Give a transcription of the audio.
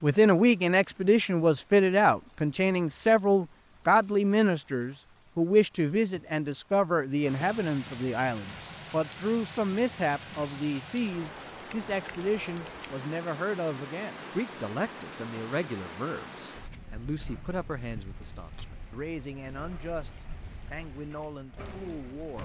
Within a week an expedition was fitted out, containing several godly ministers who wished to visit and discover the inhabitants of the island. But through some mishap of the seas, this expedition was never heard of again. Greek delectus and the irregular verbs. And Lucy put up her hands with astonishment. Raising an unjust, sanguinolent, cruel war